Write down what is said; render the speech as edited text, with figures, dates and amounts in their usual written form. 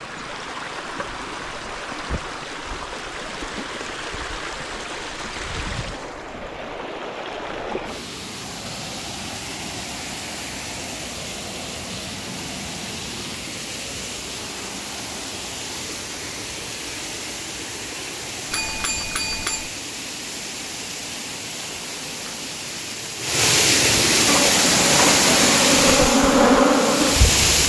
(no speech)